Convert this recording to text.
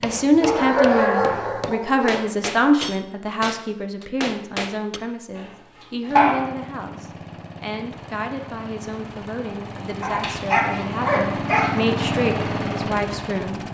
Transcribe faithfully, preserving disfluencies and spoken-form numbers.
As soon as Captain Moon recovered his astonishment at the housekeeper's appearance on his own premises, he hurried into the house, and, guided by his own foreboding of the disaster that had happened, made straight for his wife's room.